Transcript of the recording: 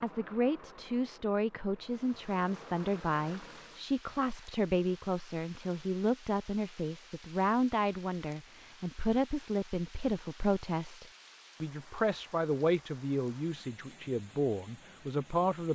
As the great two-story coaches and trams thundered by, she clasped her baby closer until he looked up in her face with round-eyed wonder and put up his lip in pitiful protest. To be depressed by the weight of the ill usage which he had borne was a part of the